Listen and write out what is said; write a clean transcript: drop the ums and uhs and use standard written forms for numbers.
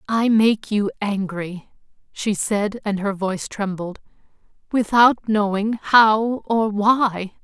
"I make you angry," she said, and her voice trembled, "without knowing how or why.